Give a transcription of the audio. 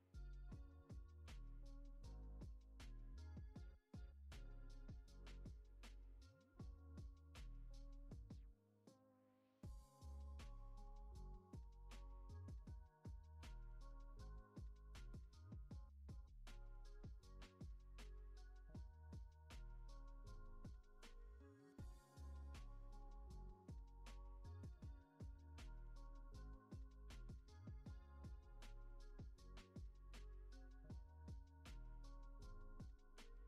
(no speech)